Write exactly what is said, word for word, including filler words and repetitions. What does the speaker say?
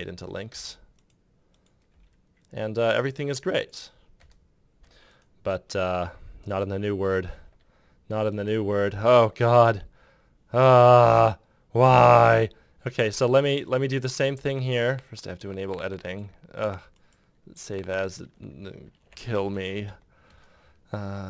into links. And uh, everything is great. But uh, not in the new Word. Not in the new Word. Oh God. Ah, why? Okay, so let me let me do the same thing here. First, I have to enable editing. Uh, save as, kill me. Uh,